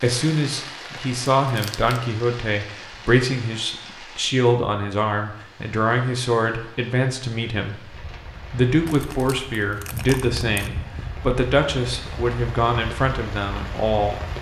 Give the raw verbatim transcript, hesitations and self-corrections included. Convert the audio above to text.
As soon as he saw him, Don Quixote, bracing his shield on his arm and drawing his sword, advanced to meet him. The Duke with Boar Spear did the same, but the Duchess would have gone in front of them all